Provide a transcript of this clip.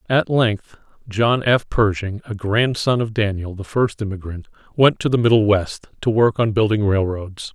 At length, John F. Pershing, a grandson of Daniel, the first immigrant, went to the Middle West to work on building railroads.